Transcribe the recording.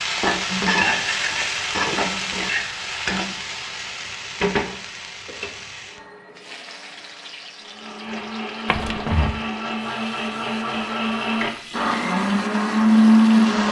(no speech)